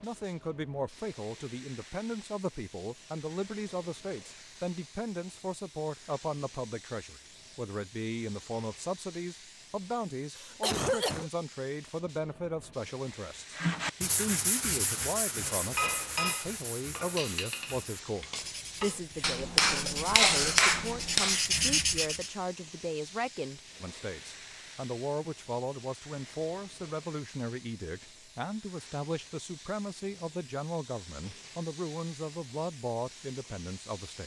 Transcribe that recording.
Nothing could be more fatal to the independence of the people and the liberties of the states than dependence for support upon the public treasury, whether it be in the form of subsidies, of bounties, or restrictions on trade for the benefit of special interests. He soon deviated widely from it, and fatally erroneous was his course. This is the day of the king's arrival. If the court comes to sleep here, the charge of the day is reckoned. States, and the war which followed was to enforce the revolutionary edict and to establish the supremacy of the general government on the ruins of the blood-bought independence of the state.